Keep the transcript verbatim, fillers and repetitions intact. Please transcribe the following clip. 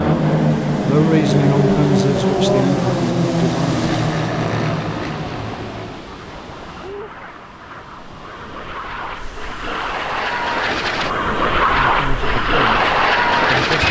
No reasoning on answers which the outline would deny. Looking out of the front, I can just